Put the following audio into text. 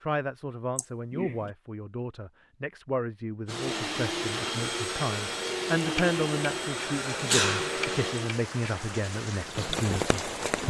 Try that sort of answer when your wife or your daughter next worries you with an awkward question at an awkward time, and depend on the natural sweetness of giving, kissing and making it up again at the next opportunity.